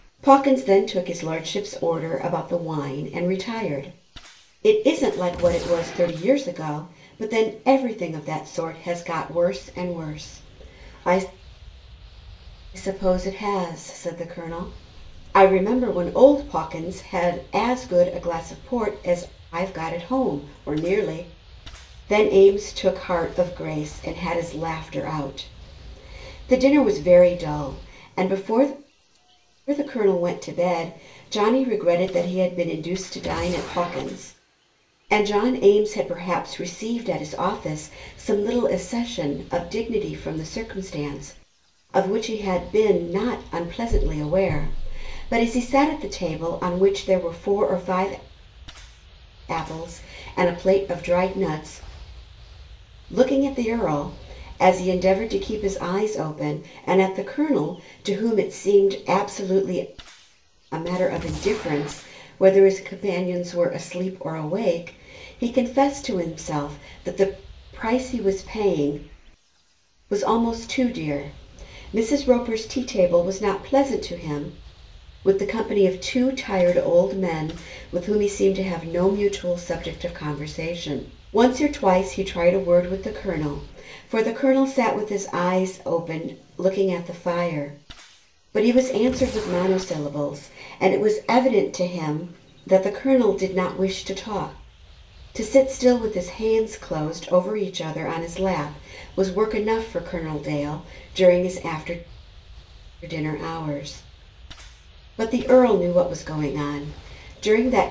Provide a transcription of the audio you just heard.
Pawkins then took his lordship's order about the wine and retired. "It isn't like what it was 30 years ago, but then everything of that sort has got worse and worse." "I suppose it has," said the Colonel. "I remember when old Pawkins had as good a glass of port as I've got at home, or nearly." Then Eames took heart of grace and had his laughter out. The dinner was very dull, and before the Colonel went to bed, Johnny regretted that he had been induced to dine at Pawkins, and John Eames had perhaps received at his office some little accession of dignity from the circumstance, of which he had been not unpleasantly aware. But as he sat at the table, on which there were 4 or 5 apples and a plate of dried nuts, looking at the Earl, as he endeavoured to keep his eyes open, and at the Colonel, to whom it seemed absolutely a matter of indifference whether his companions were asleep or awake, he confessed to himself that the price he was paying was almost too dear. Mrs. Roper's tea table was not pleasant to him, with the company of 2 tired old men with whom he seemed to have no mutual subject of conversation. Once or twice he tried a word with the Colonel, for the Colonel sat with his eyes open looking at the fire, but he was answered with monosyllables, and it was evident to him that the Colonel did not wish to talk. To sit still with his hands closed over each other on his lap was work enough for Colonel Dale during his after-dinner hours. But the Earl knew what was going on. During that